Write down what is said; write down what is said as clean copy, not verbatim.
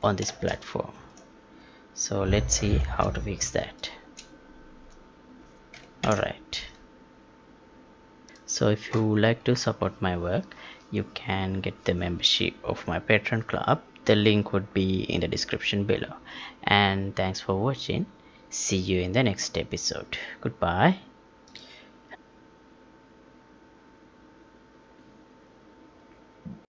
on this platform. So let's see how to fix that. Alright, so if you like to support my work, you can get the membership of my Patreon club. The link would be in the description below. And thanks for watching. See you in the next episode. Goodbye.